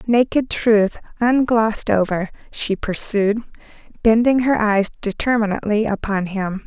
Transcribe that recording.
Naked truth unglossed over, she pursued, bending her eyes determinately upon him.